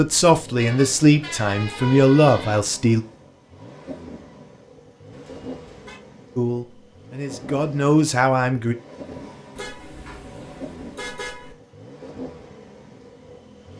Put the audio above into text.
But softly in the sleep time from your love I'll steal. Cool, and it's God knows how I'm